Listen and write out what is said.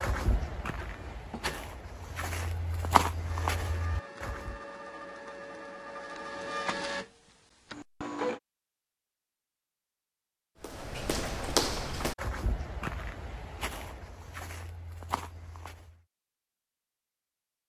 (no speech)